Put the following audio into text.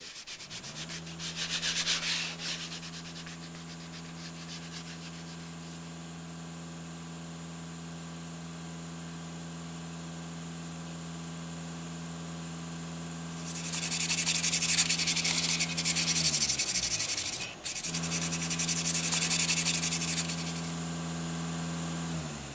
(no speech)